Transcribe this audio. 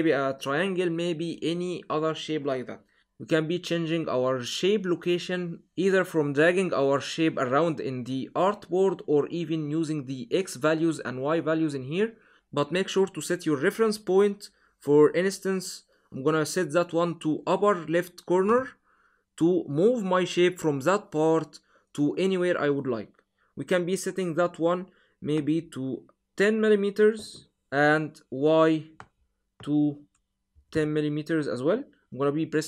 maybe a triangle, maybe any other shape like that. We can be changing our shape location either from dragging our shape around in the artboard or even using the X values and Y values in here. But make sure to set your reference point. For instance, I'm gonna set that one to upper left corner to move my shape from that part to anywhere I would like. We can be setting that one maybe to 10 millimeters and Y to 10 millimeters as well. I'm gonna be pressing